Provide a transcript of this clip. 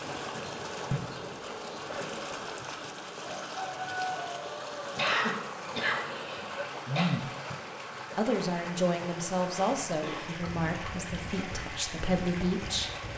Others are enjoying themselves also, he remarked as their feet touched the pebbly beach.